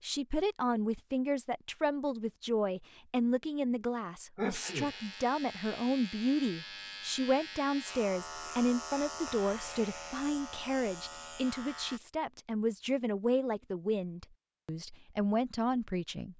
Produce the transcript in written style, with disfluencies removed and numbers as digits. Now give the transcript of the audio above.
She put it on with fingers that trembled with joy, and looking in the glass, was struck dumb at her own beauty. She went downstairs, and in front of the door stood a fine carriage, into which she stepped and was driven away like the wind, and went on preaching.